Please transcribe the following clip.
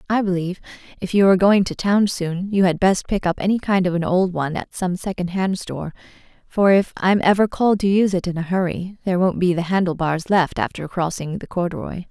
I believe, if you are going to town soon, you had best pick up any kind of an old one at some second-hand store, for if I'm ever called to use it in a hurry, there won't be the handlebars left after crossing the corduroy.